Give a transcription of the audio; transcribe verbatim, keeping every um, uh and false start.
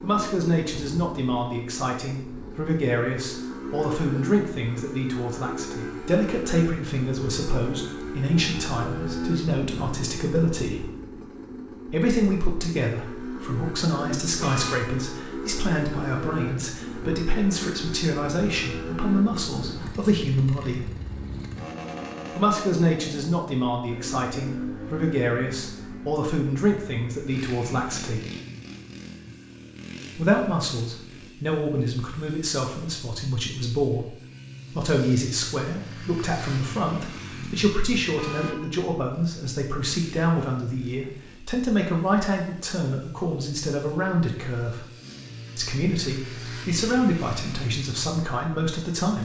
Muscular's nature does not demand the exciting, the gregarious, or the food and drink things that lead towards laxity. Delicate tapering fingers were supposed, in ancient times, to denote artistic ability. Everything we put together, from hooks and eyes to skyscrapers, is planned by our brains, but depends for its materialization upon the muscles of the human body. Muscular's nature does not demand the exciting, the gregarious, or the food and drink things that lead towards laxity. Without muscles, no organism could move itself from the spot in which it was born. Not only is it square, looked at from the front, but you're pretty sure to note that the jawbones, as they proceed downward under the ear, tend to make a right-angled turn at the corners instead of a rounded curve. Its community is surrounded by temptations of some kind most of the time.